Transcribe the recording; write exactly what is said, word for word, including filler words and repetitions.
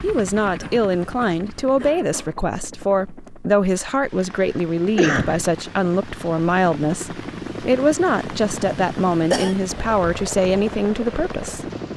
He was not ill-inclined to obey this request, for, though his heart was greatly relieved by such unlooked-for mildness, it was not just at that moment in his power to say anything to the purpose.